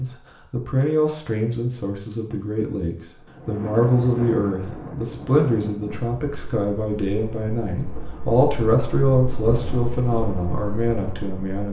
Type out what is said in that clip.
the perennial streams and sources of the Great Lakes, the marvels of the earth, the splendors of the tropic sky by day and by night, all terrestrial and celestial phenomena are manna to a man